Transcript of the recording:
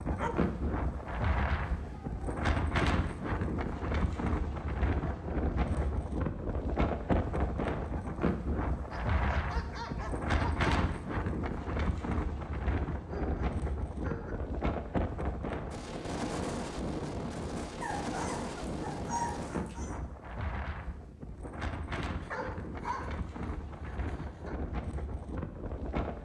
(no speech)